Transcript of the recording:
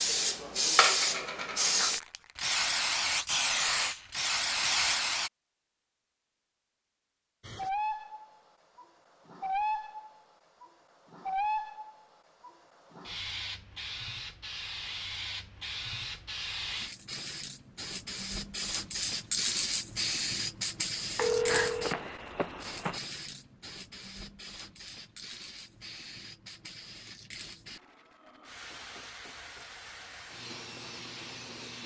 (no speech)